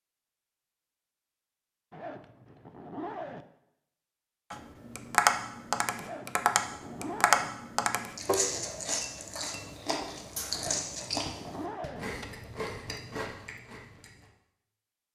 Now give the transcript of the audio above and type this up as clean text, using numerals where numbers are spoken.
(no speech)